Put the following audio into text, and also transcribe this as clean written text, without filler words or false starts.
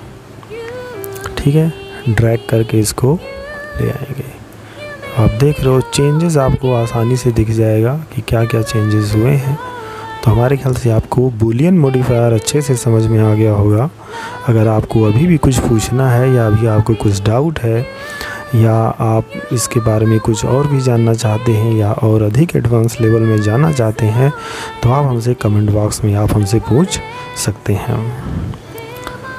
ठीक है, ड्रैग करके इसको ले आएंगे। आप देख रहे हो चेंजेस आपको आसानी से दिख जाएगा कि क्या क्या चेंजेस हुए हैं। तो हमारे ख्याल से आपको बूलियन मॉडिफायर अच्छे से समझ में आ गया होगा। अगर आपको अभी भी कुछ पूछना है या अभी आपको कुछ डाउट है या आप इसके बारे में कुछ और भी जानना चाहते हैं या और अधिक एडवांस लेवल में जानना चाहते हैं तो आप हमसे कमेंट बॉक्स में आप हमसे पूछ सकते हैं।